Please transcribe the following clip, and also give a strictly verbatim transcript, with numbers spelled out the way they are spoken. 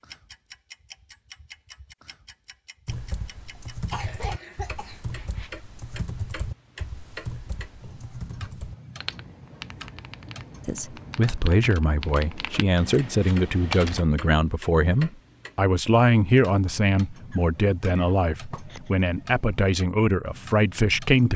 With pleasure, my boy, she answered, setting the two jugs on the ground before him. I was lying here on the sand, more dead than alive, when an appetizing odor of fried fish came to